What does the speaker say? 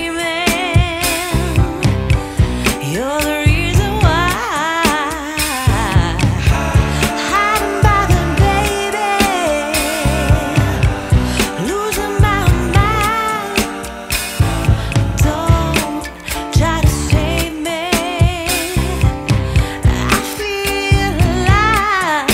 (no speech)